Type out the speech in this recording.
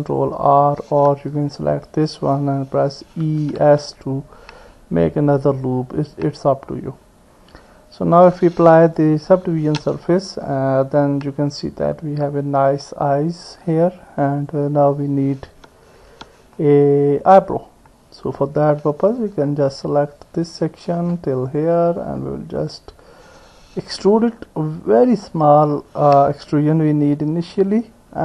Ctrl R, or you can select this one and press ES to make another loop. It's up to you. So now if we apply the subdivision surface, then you can see that we have a nice eyes here, and now we need a eyebrow. So for that purpose we can just select this section till here, and we will just extrude it. A very small extrusion we need initially,